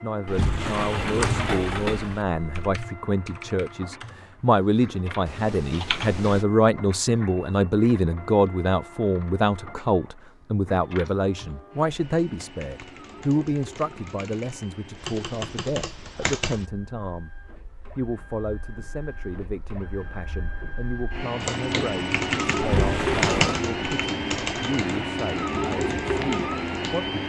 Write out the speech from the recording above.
Neither as a child, nor at school, nor as a man have I frequented churches. My religion, if I had any, had neither rite nor symbol, and I believe in a God without form, without a cult, and without revelation. Why should they be spared? Who will be instructed by the lessons which are taught after death? A repentant arm. You will follow to the cemetery the victim of your passion, and you will plant on her grave the flowers of your pity. You will say, what